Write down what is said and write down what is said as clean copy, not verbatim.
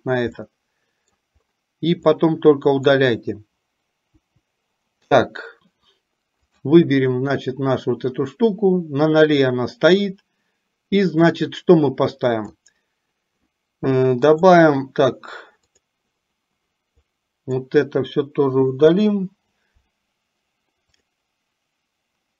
на это. И потом только удаляйте. Так, выберем, значит, нашу вот эту штуку. На 0 она стоит. И, значит, что мы поставим? Добавим, так, вот это все тоже удалим.